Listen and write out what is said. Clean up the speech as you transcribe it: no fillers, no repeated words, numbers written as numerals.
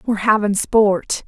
We're having sport.